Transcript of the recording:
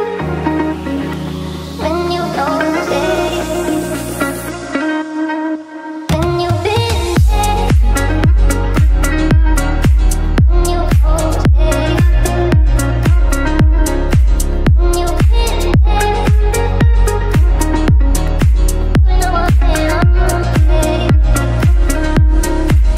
(no speech)